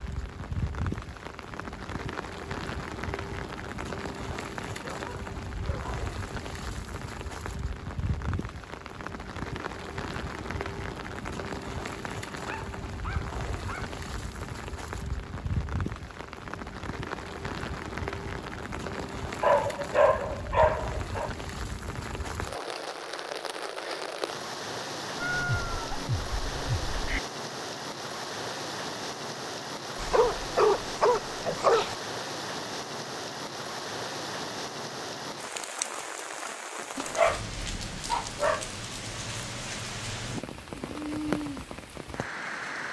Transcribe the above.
(no speech)